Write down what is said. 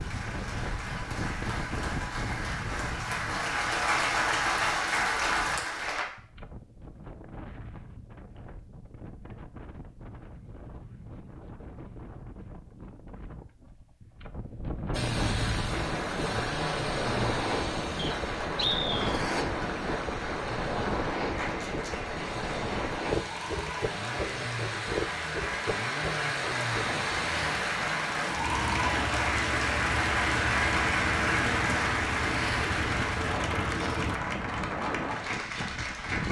(no speech)